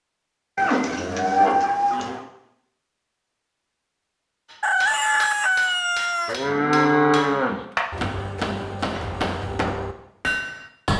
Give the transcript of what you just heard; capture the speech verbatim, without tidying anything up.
(no speech)